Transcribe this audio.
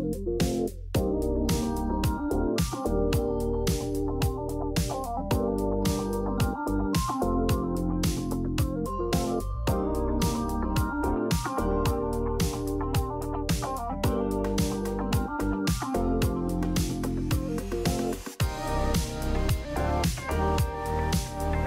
(no speech)